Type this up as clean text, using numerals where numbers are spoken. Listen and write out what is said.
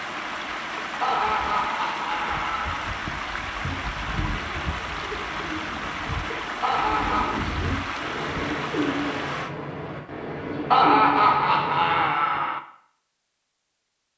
(no speech)